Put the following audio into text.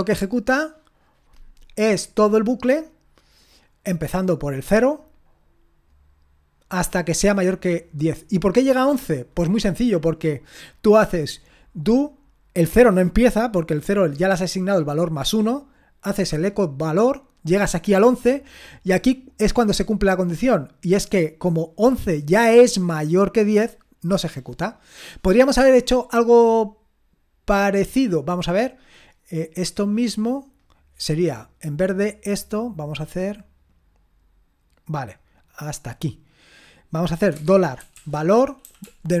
que ejecuta es todo el bucle, empezando por el 0 hasta que sea mayor que 10. ¿Y por qué llega a 11? Pues muy sencillo, porque tú haces do, el 0 no empieza, porque el 0 ya le has asignado el valor +1, haces el echo valor, llegas aquí al 11, y aquí es cuando se cumple la condición, y es que como 11 ya es mayor que 10, no se ejecuta. Podríamos haber hecho algo parecido, vamos a ver, esto mismo sería, en vez de esto, vamos a hacer, vale, hasta aquí. Vamos a hacer $valor, de